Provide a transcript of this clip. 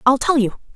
I'll tell you.